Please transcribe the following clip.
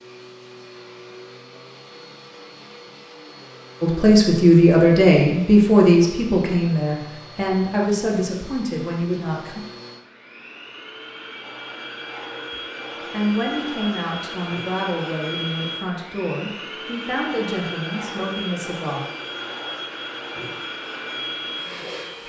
place with you the other day before these people came there, and I was so disappointed when you would not come. And when he came out on the gravel road near the front door, he found a gentleman smoking a cigar.